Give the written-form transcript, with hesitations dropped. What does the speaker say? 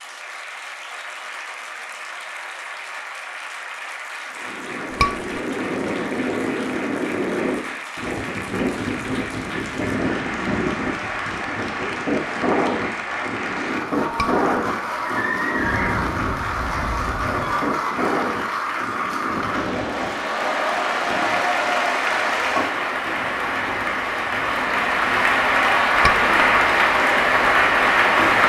(no speech)